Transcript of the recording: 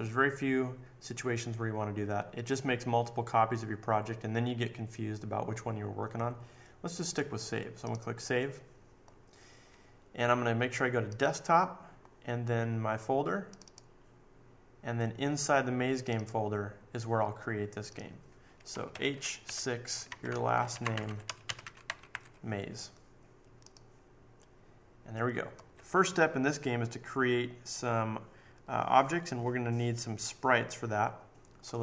There's very few situations where you want to do that. It just makes multiple copies of your project and then you get confused about which one you were working on. Let's just stick with save. So I'm going to click save. And I'm going to make sure I go to desktop and then my folder. And then inside the Maze Game folder is where I'll create this game. So H6, your last name, Maze. And there we go. The first step in this game is to create some objects, and we're going to need some sprites for that.